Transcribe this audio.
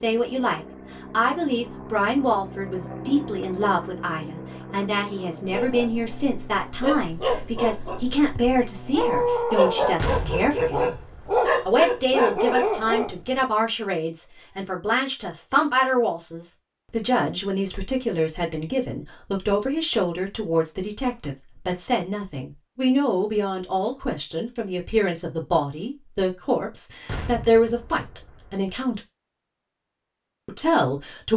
Say what you like. I believe Brian Walford was deeply in love with Ida, and that he has never been here since that time, because he can't bear to see her, knowing she doesn't care for him. A wet day will give us time to get up our charades, and for Blanche to thump at her waltzes. The judge, when these particulars had been given, looked over his shoulder towards the detective, but said nothing. We know beyond all question, from the appearance of the body, the corpse, that there was a fight, an encounter. Tell to